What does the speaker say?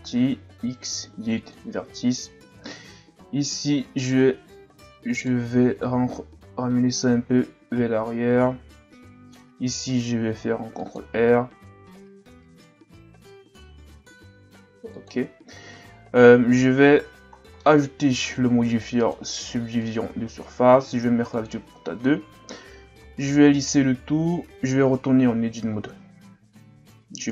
10, X, 8, vertice. Ici, je vais ramener ça un peu vers l'arrière. Ici, je vais faire un CTRL R. Ok. Je vais ajouter le modifier subdivision de surface. Je vais mettre la viewport à 2. Je vais lisser le tout. Je vais retourner en edit mode.